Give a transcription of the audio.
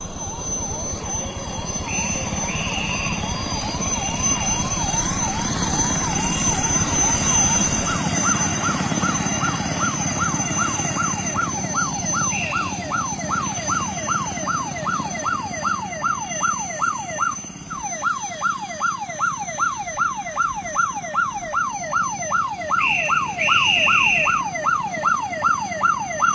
(no speech)